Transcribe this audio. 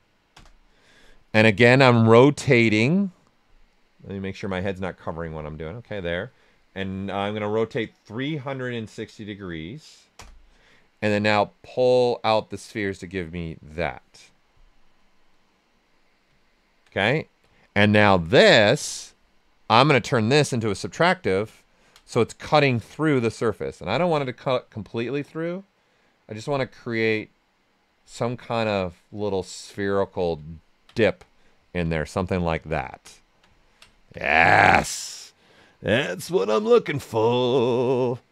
And again, I'm rotating. Let me make sure my head's not covering what I'm doing. Okay, there. And I'm going to rotate 360 degrees. And then now pull out the spheres to give me that. Okay. And now this, I'm going to turn this into a subtractive. So it's cutting through the surface. And I don't want it to cut completely through. I just want to create some kind of little spherical dip in there. Something like that. Yes. That's what I'm looking for.